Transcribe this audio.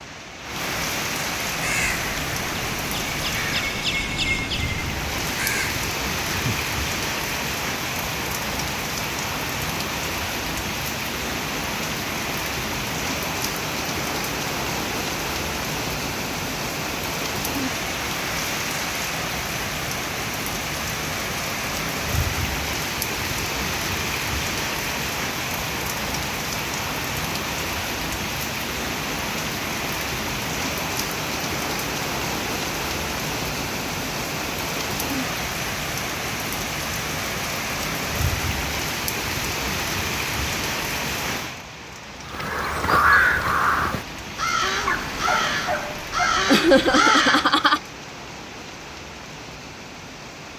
Ha ha ha!